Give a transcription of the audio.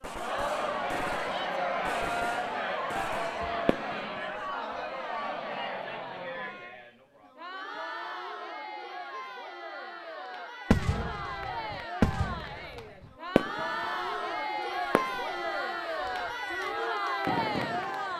(no speech)